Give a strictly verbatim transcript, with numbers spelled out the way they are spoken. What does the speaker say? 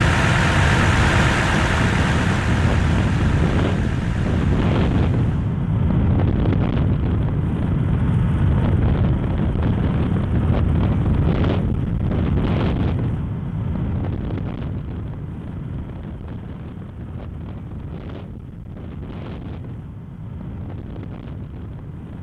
(no speech)